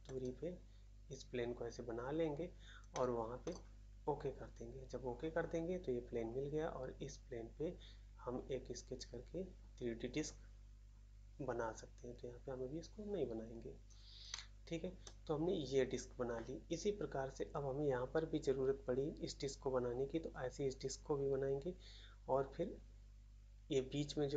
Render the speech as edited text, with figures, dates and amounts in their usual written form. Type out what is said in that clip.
दूरी पे इस प्लेन को ऐसे बना लेंगे और वहाँ पे ओके कर देंगे। जब ओके कर देंगे तो ये प्लेन मिल गया और इस प्लेन पे हम एक स्केच करके 3D डिस्क बना सकते हैं। तो यहाँ पे हम अभी इसको नहीं बनाएंगे, ठीक है। तो हमने ये डिस्क बना ली। इसी प्रकार से अब हमें यहाँ पर भी ज़रूरत पड़ी इस डिस्क को बनाने की, तो ऐसे इस डिस्क को भी बनाएंगे और फिर ये बीच में जो